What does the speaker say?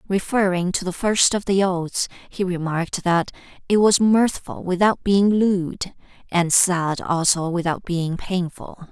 Referring to the first of the oaths, he remarked that it was mirthful without being lewd, and sad also without being painful.